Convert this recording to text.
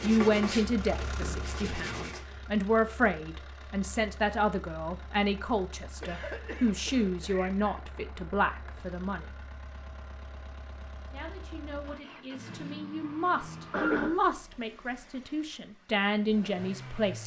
You went into debt for £60 and were afraid and sent that other girl, Annie Colchester, whose shoes you are not fit to black, for the money. Now that you know what it is to me, you must make restitution. Stand in Jenny's place,